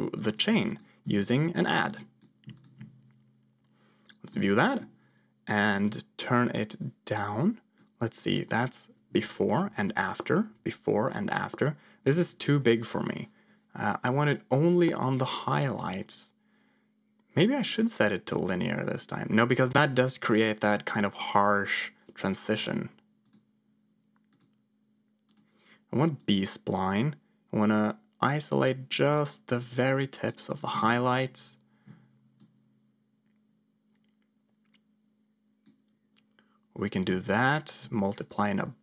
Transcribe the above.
the chain using an add. Let's view that and turn it down. Let's see, that's before and after, before and after. This is too big for me. I want it only on the highlights. Maybe I should set it to linear this time. No, because that does create that kind of harsh transition. I want B-spline. I want to isolate just the very tips of the highlights. We can do that, multiply in a